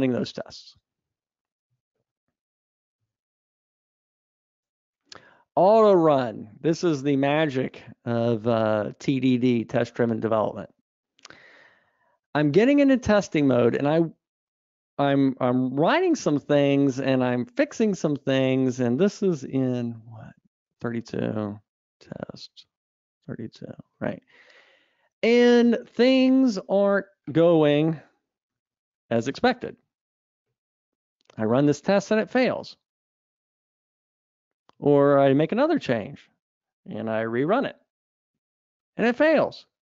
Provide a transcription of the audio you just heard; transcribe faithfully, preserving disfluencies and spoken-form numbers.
those tests. Auto run. This is the magic of uh, T D D, test-driven development. I'm getting into testing mode, and I, I'm I'm writing some things, and I'm fixing some things, and this is in what thirty-two test thirty-two, right? And things aren't going as expected. I run this test and it fails. Or I make another change and I rerun it and it fails.